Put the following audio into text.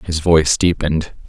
His voice deepened.